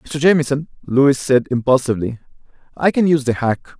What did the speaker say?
Mr. Jamieson, Lewis said impulsively. I can use the hack.